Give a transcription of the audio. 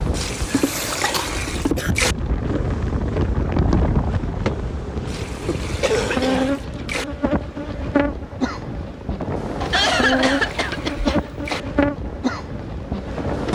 (no speech)